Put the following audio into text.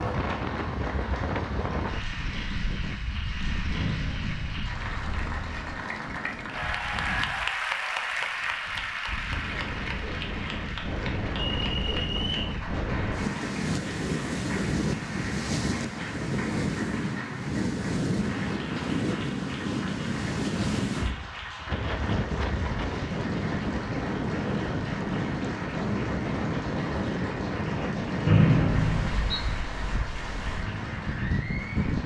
(no speech)